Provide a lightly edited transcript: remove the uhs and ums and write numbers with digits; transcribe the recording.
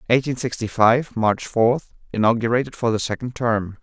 1865, March 4th, inaugurated for the second term.